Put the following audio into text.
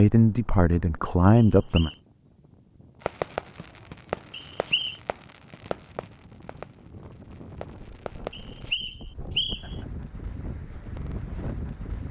Maiden departed and climbed up the mountain.